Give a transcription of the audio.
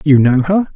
You know her?